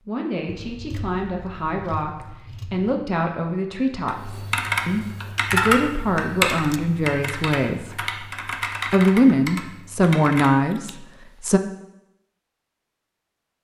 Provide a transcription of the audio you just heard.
One day, Chi-Chi climbed up a high rock and looked out over the treetops. The greater part were armed in various ways. Of the women, some wore knives, some